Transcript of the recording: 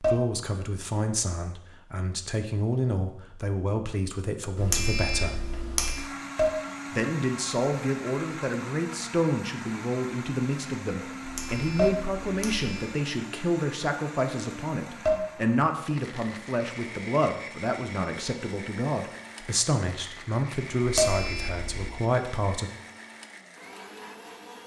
The floor was covered with fine sand, and taking all in all, they were well pleased with it for want of a better. Then did Saul give order that a great stone should be rolled into the midst of them, and he made proclamation that they should kill their sacrifices upon it, and not feed upon the flesh with the blood, for that was not acceptable to God. Astonished, Mumford drew aside with her to a quiet part of